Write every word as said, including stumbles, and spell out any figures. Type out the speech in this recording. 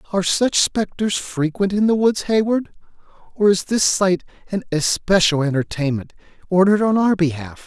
Are such specters frequent in the woods, Hayward? Or is this sight an especial entertainment, ordered on our behalf?